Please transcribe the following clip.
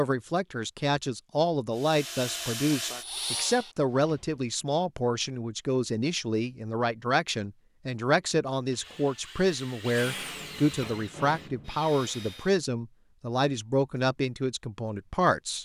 of reflectors catches all of the light thus produced, except the relatively small portion which goes initially in the right direction and directs it on this quartz prism where, due to the refractive powers of the prism, the light is broken up into its component parts.